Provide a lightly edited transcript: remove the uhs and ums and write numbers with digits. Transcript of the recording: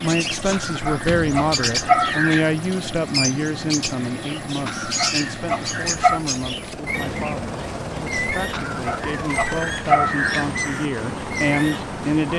My expenses were very moderate, only I used up my year's income in 8 months and spent the 4 summer months with my father, which practically gave me 12,000 francs a year, and, in addition,